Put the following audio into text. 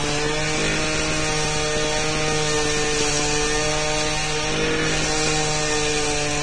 (no speech)